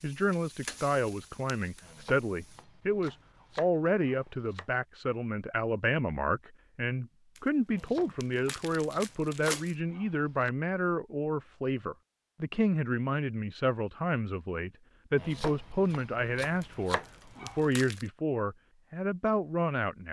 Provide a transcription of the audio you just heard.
His journalistic style was climbing steadily. It was already up to the Back Settlement, Alabama mark, and couldn't be told from the editorial output of that region either by matter or flavor. The king had reminded me several times of late that the postponement I had asked for 4 years before had about run out now.